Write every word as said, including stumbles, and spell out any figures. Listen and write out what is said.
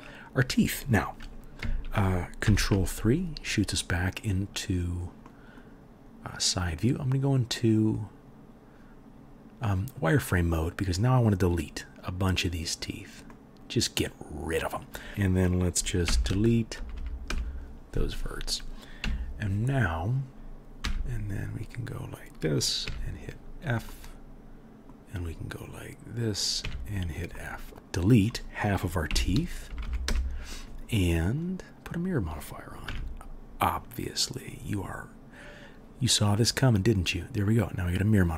our teeth. Now, uh, Control three shoots us back into uh, side view. I'm going to go into um, wireframe mode because now I want to delete a bunch of these teeth. Just get rid of them. And then let's just delete those verts. And now, and then we can go like this and hit F. And we can go like this and hit F. Delete half of our teeth and put a mirror modifier on. Obviously, you are, you saw this coming, didn't you? There we go. Now we got a mirror modifier.